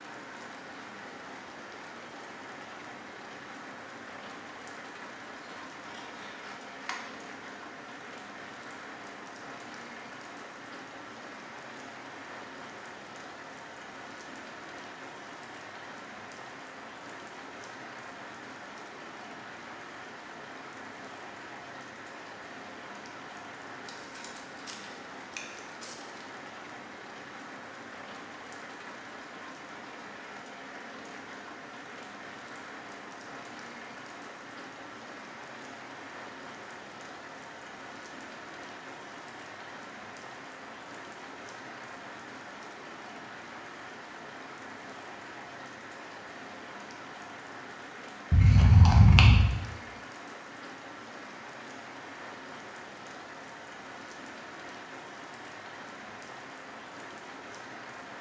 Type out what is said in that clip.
(no speech)